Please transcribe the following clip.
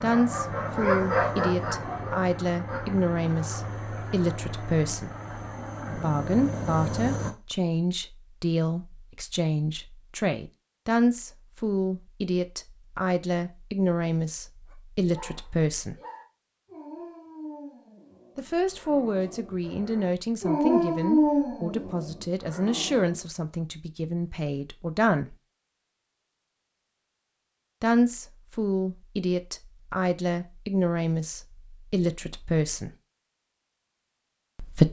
Dunce, fool, idiot, idler, ignoramus, illiterate person. Bargain, barter, change, deal, exchange, trade. Dunce, fool, idiot, idler, ignoramus, illiterate person. The first 4 words agree in denoting something given or deposited as an assurance of something to be given, paid, or done. Dunce, fool, idiot, idler, ignoramus, illiterate person.